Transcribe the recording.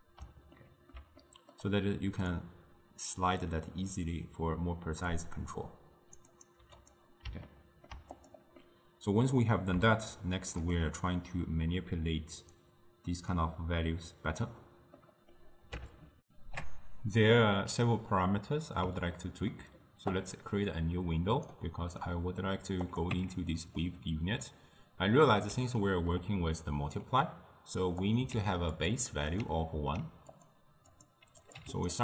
so that you can slide that easily for more precise control. Okay. So once we have done that, next we are trying to manipulate these kind of values better. There are several parameters I would like to tweak. So let's create a new window because I would like to go into this width unit. I realize since we're working with the multiply, so we need to have a base value of 1. So we start